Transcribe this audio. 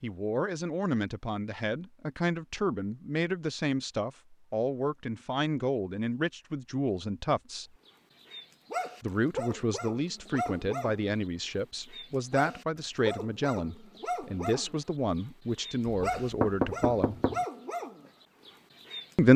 He wore as an ornament upon the head a kind of turban made of the same stuff, all worked in fine gold and enriched with jewels and tufts. The route which was the least frequented by the enemy's ships was that by the Strait of Magellan, and this was the one which de Noort was ordered to follow.